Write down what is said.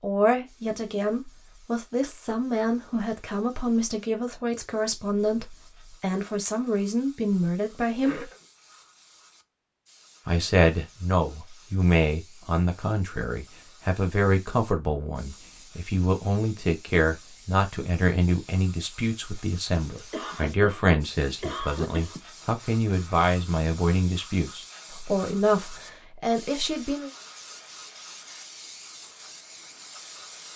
Or, yet again, was this some man who had come upon Mr. Gilverthwaite's correspondent, and for some reason been murdered by him? I said, no, you may, on the contrary, have a very comfortable one, if you will only take care not to enter into any disputes with the assembly. My dear friend, says he pleasantly, how can you advise my avoiding disputes? Or enough. And if she'd been...